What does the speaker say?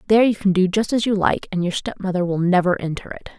There you can do just as you like, and your stepmother will never enter it.